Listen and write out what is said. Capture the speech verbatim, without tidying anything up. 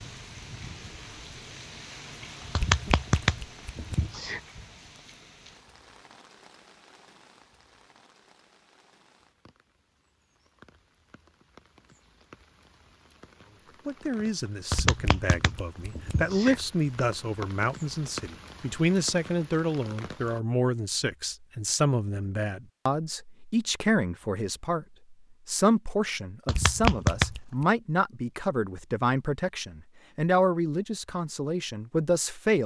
What there is in this silken bag above me that lifts me thus over mountains and city. Between the second and third alone, there are more than six, and some of them bad. Odds, each caring for his part. Some portion of some of us might not be covered with divine protection, and our religious consolation would thus fail